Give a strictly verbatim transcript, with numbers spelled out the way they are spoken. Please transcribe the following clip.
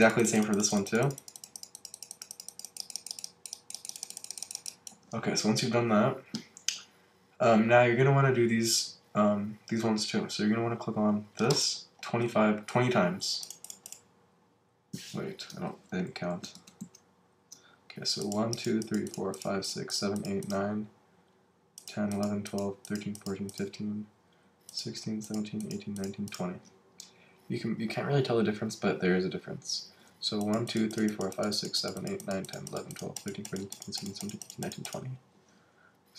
Exactly the same for this one too. Okay, so once you've done that, um, now you're going to want to do these um, these ones too. So you're going to want to click on this twenty-five, twenty times. Wait, I don't I didn't count. Okay, so one, two, three, four, five, six, seven, eight, nine, ten, eleven, twelve, thirteen, fourteen, fifteen, sixteen, seventeen, eighteen, nineteen, twenty. You can you can't really tell the difference, but there is a difference. So one, two, three, four, five, six, seven, eight, nine, ten, eleven, twelve, thirteen, fourteen, fifteen, sixteen, seventeen, eighteen, nineteen, twenty.